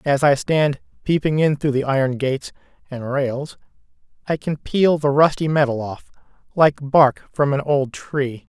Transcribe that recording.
As I stand peeping in through the iron gates and rails, I can peel the rusty metal off, like bark from an old tree.